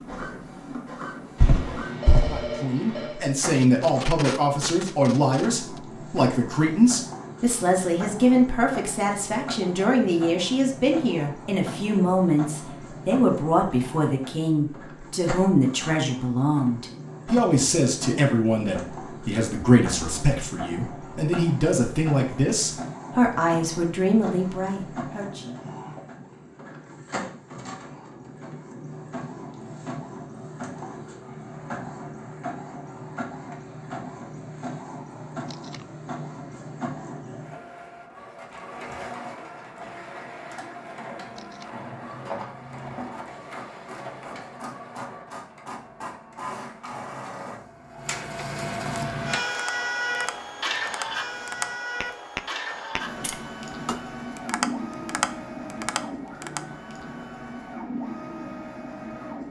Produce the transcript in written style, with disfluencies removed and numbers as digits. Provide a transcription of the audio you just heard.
And saying that all public officers are liars, like the Cretans. Miss Leslie has given perfect satisfaction during the year she has been here. In a few moments, they were brought before the king, to whom the treasure belonged. He always says to everyone that he has the greatest respect for you, and then he does a thing like this? Her eyes were dreamily bright. Her cheek.